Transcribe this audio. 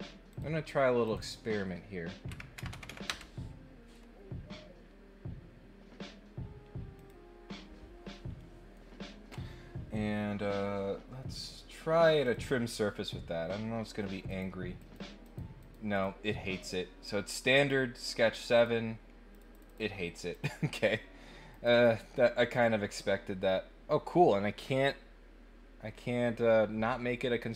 I'm gonna try a little experiment here. And let's try a trim surface with that. I don't know if it's gonna be angry. No, it hates it. So it's standard sketch 7. It hates it. Okay. That I kind of expected that. Oh, cool. And I can't not make it a